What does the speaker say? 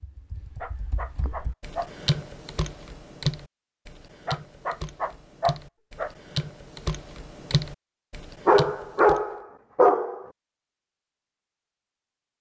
(no speech)